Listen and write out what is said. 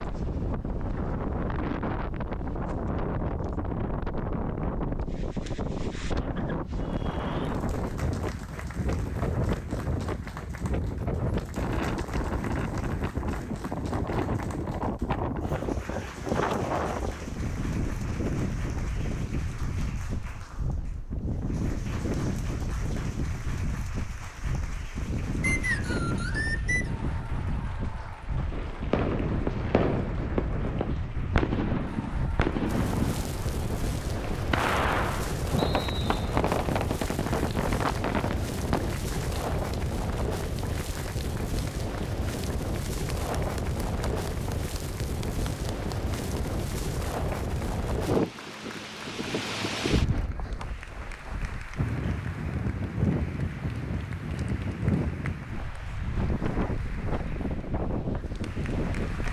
(no speech)